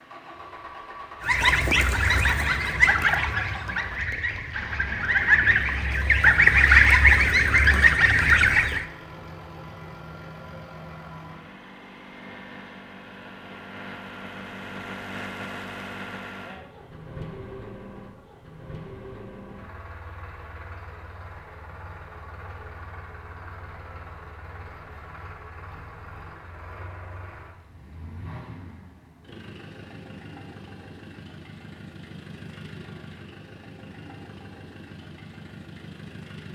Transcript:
(no speech)